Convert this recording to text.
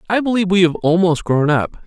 I believe we have almost grown up.